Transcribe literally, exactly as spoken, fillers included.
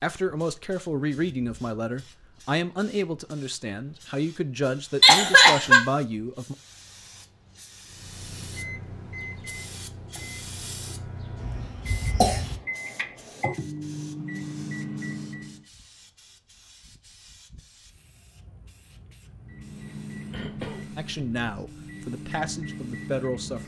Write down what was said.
After a most careful rereading of my letter, I am unable to understand how you could judge that any discussion by you of my... Action now for the passage of the federal suffrage.